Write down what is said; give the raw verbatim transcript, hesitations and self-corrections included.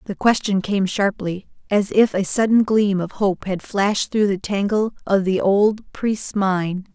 The question came sharply, as if a sudden gleam of hope had flashed through the tangle of the old priest's mind.